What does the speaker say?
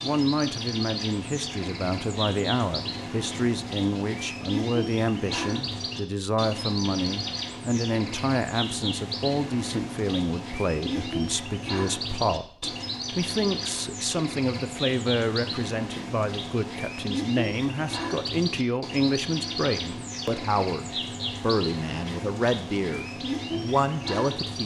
One might have imagined histories about her by the hour, histories in which unworthy ambition, the desire for money, and an entire absence of all decent feeling would play a conspicuous part. Methinks something of the flavour represented by the good captain's name has got into your Englishman's brain. But Howard, burly man with a red beard, one delicate